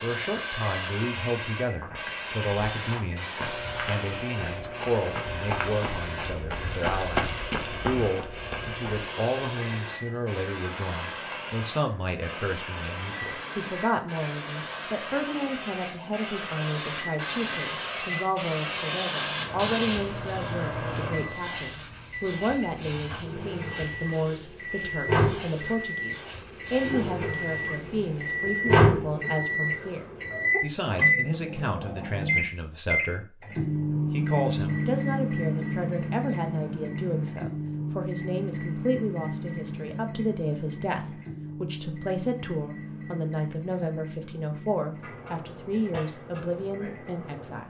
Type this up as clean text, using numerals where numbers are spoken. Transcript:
For a short time the league held together, till the Lacedaemonians and Athenians quarreled and made war upon each other with their allies, duel into which all the Hellenes sooner or later would join, though some might at first remain neutral. He forgot, moreover, that Ferdinand had at the head of his armies a tried chieftain, Gonzalo of Cordova, already known throughout Europe as the Great Captain, who had won that name in campaigns against the Moors, the Turks, and the Portuguese, and who had the character of being as free from scruple as from fear. Besides, in his account of the transmission of the scepter, he calls him. It does not appear that Frederick ever had an idea of doing so, for his name is completely lost to history up to the day of his death, which took place at Tours on the 9th of November 1504, after 3 years' oblivion and exile.